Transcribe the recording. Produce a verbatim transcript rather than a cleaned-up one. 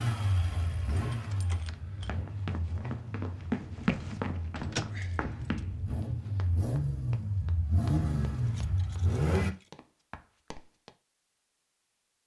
(no speech)